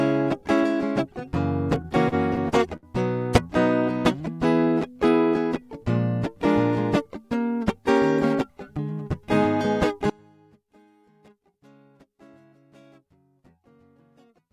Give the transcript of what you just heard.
(no speech)